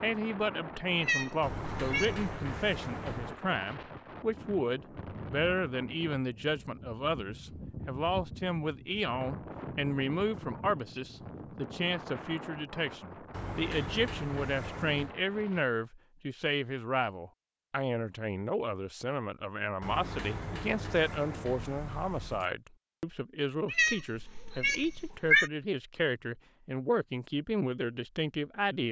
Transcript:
had he but obtained from Glaucus the written confession of his crime, which would, better than even the judgment of others, have lost him with Eon and removed from Arbaces the chance of future detection, the Egyptian would have strained every nerve to save his rival. I entertain no other sentiment of animosity against that unfortunate homicide. Groups of Israel's teachers have each interpreted his character and work in keeping with their distinctive ideas.